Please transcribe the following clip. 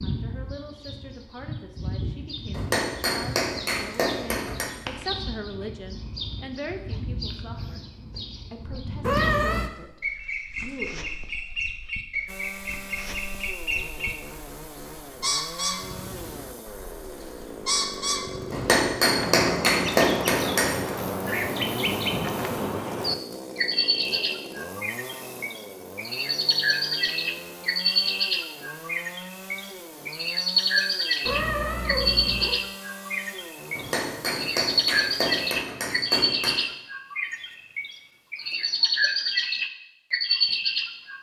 After her little sister departed this life, she became a child except for her religion, and very few people saw her. I protested against it. Julie.